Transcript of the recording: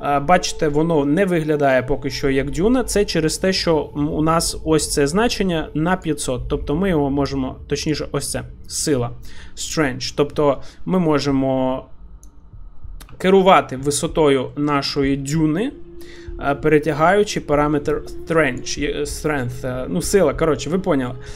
Бачите, воно не виглядає поки що як дюна. Це через те, що у нас ось це значення на 500. Тобто ми його можемо, точніше, ось це, сила, strength. Тобто ми можемо керувати висотою нашої дюни, перетягаючи параметр strength, ну, сила, коротше, ви поняли.